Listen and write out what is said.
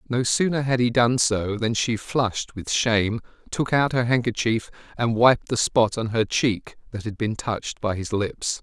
No sooner had he done so than she flushed with shame, took out her handkerchief, and wiped the spot on her cheek that had been touched by his lips.